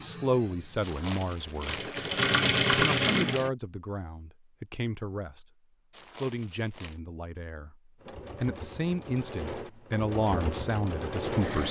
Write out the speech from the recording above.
slowly settling Marsward. Within 100 yards of the ground, it came to rest, floating gently in the light air. And at the same instant, an alarm sounded at the snooper's